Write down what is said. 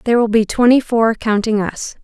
There will be 24 counting us.